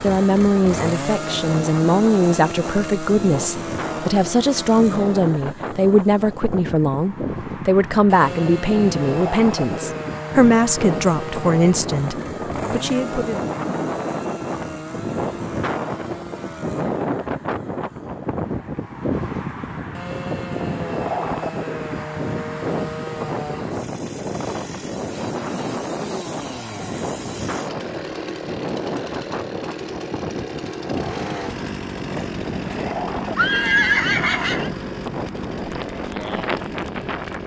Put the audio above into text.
There are memories and affections and longings after perfect goodness that have such a strong hold on me, they would never quit me for long. They would come back and be pain to me, repentance. Her mask had dropped for an instant, but she had put it on.